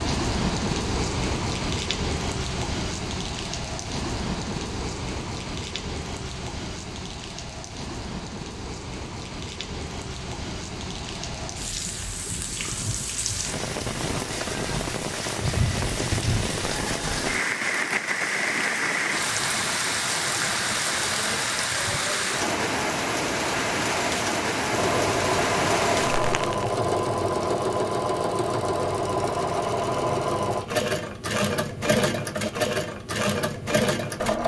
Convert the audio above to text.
(no speech)